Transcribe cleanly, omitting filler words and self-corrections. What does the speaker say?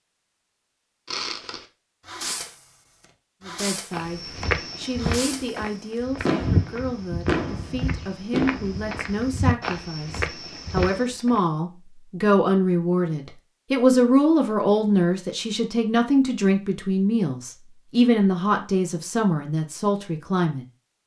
At the bedside, she laid the ideals of her girlhood at the feet of him who lets no sacrifice, however small, go unrewarded. It was a rule of her old nurse that she should take nothing to drink between meals, even in the hot days of summer in that sultry climate.